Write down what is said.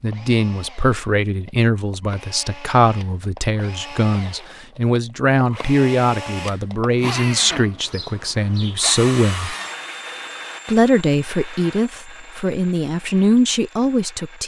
The din was perforated at intervals by the staccato of the Terror's guns, and was drowned periodically by the brazen screech that Quicksand knew so well. Letter day for Edith, for in the afternoon she always took tea